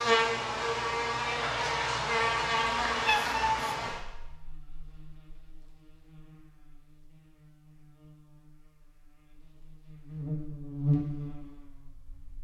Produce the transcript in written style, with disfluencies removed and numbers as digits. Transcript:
(no speech)